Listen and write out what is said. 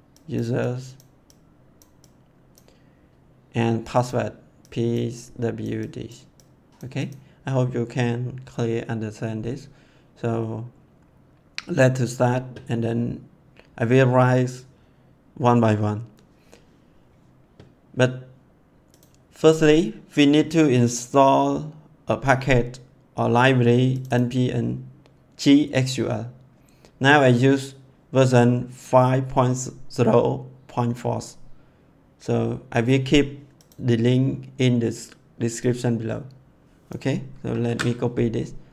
users and password pwd. Okay, I hope you can clearly understand this. So let's start, and then I will write one by one. But firstly, we need to install a package or library npm-GXUL. Now I use version 5.0.4. So I will keep the link in the description below. Okay, so let me copy this.